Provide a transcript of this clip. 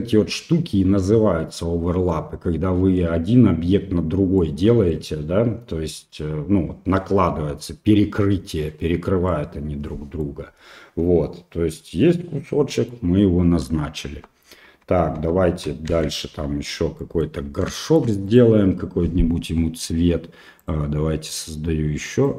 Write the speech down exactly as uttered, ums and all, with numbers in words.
Эти вот штуки и называются оверлапы, когда вы один объект на другой делаете, да, то есть, ну, накладывается перекрытие, перекрывают они друг друга. Вот, то есть есть кусочек, мы его назначили. Так, давайте дальше там еще какой-то горшок сделаем, какой-нибудь ему цвет. Давайте создаю еще